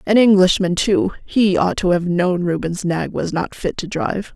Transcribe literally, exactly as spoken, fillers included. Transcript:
An Englishman, too. He ought to have known Reuben's nag was not fit to drive.